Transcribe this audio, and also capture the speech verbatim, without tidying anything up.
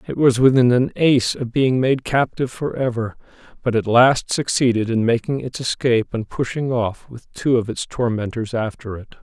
It was within an ace of being made captive forever, but at last succeeded in making its escape and pushing off with two of its tormentors after it.